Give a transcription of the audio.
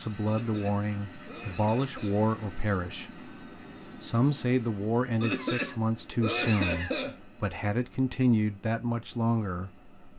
blood the warning, abolish war or perish. Some say the war ended 6 months too soon, but had it continued that much longer,